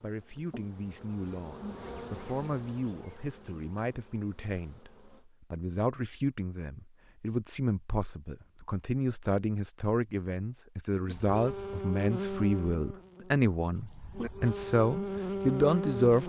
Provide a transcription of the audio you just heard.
By refuting these new laws, the former view of history might have been retained; but without refuting them, it would seem impossible to continue studying historic events as the result of man's free will. Anyone. And so, you don't deserve